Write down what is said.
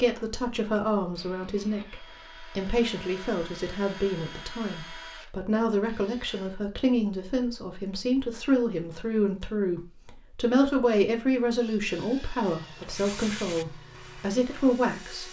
get the touch of her arms around his neck, impatiently felt as it had been at the time. But now the recollection of her clinging defence of him seemed to thrill him through and through, to melt away every resolution, all power of self-control, as if it were wax